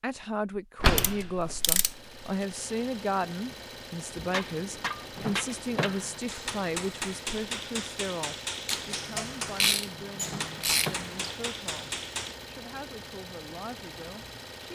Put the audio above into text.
At Hardwick Court near Gloucester, I have seen a garden, Mr. Baker's, consisting of a stiff clay which was perfectly sterile, become by mere burning and fertile. Should hardly call her a lively girl.